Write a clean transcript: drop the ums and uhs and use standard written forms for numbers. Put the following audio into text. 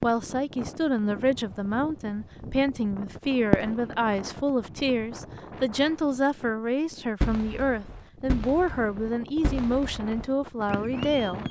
While Psyche stood on the ridge of the mountain, panting with fear and with eyes full of tears, the gentle Zephyr raised her from the earth and bore her with an easy motion into a flowery dale.